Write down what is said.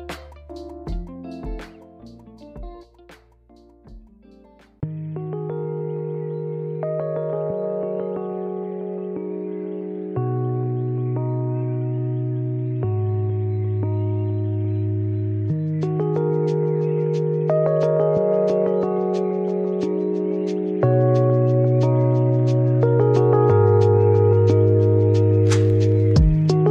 (no speech)